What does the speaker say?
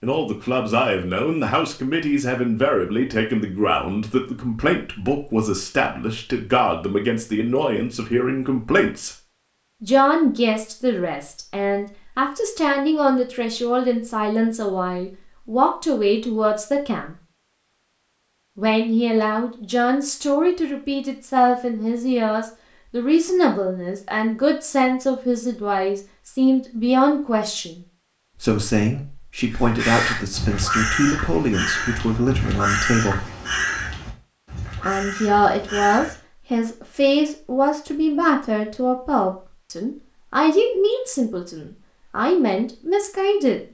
In all the clubs I have known, the house committees have invariably taken the ground that the complaint book was established to guard them against the annoyance of hearing complaints." John guessed the rest, and, after standing on the threshold in silence a while, walked away towards the camp. When he allowed John's story to repeat itself in his ears, the reasonableness and good sense of his advice seemed beyond question. So saying, she pointed out to the spinster 2 napoleons which were glittering on the table. And here it was, his face was to be battered to a pulp. "I didn't mean simpleton. I meant misguided.